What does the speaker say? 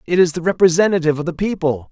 It is the representative of the people.